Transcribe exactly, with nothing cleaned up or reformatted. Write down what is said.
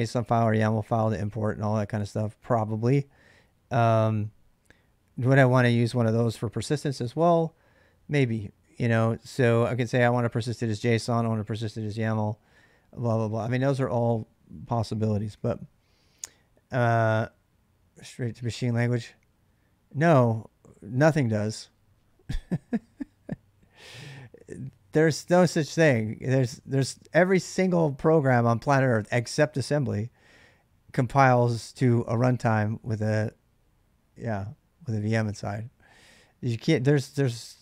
some file or YAML file to import and all that kind of stuff, probably. Um, would I want to use one of those for persistence as well? Maybe, you know, so I could say I want to persist it as JSON, I want to persist it as YAML, blah, blah, blah. I mean, those are all possibilities, but uh, straight to machine language. No, nothing does. There's no such thing. There's there's every single program on planet Earth except assembly compiles to a runtime with a yeah with a V M inside. You can't. There's there's